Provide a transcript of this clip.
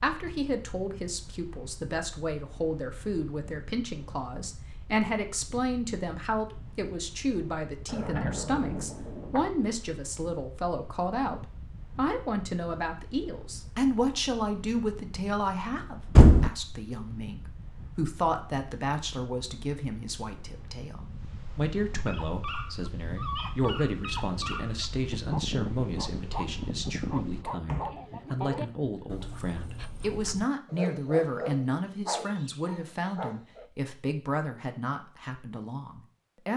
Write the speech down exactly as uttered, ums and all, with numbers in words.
After he had told his pupils the best way to hold their food with their pinching claws, and had explained to them how it was chewed by the teeth in their stomachs, one mischievous little fellow called out, "I want to know about the eels." "And what shall I do with the tail I have?" asked the young mink, who thought that the bachelor was to give him his white-tipped tail. "My dear Twemlow," says Veneri, "your ready response to Anastasia's unceremonious invitation is truly kind, and like an old, old friend." It was not near the river, and none of his friends would have found him if Big Brother had not happened along.